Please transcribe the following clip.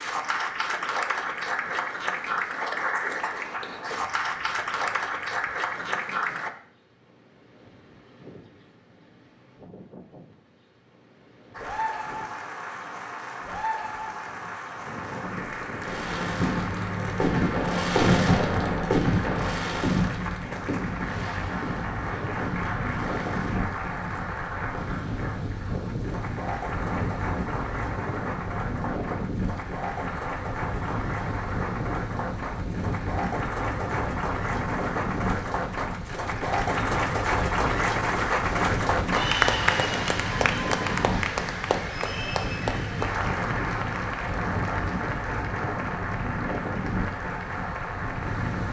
(no speech)